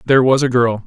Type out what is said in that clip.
There was a girl.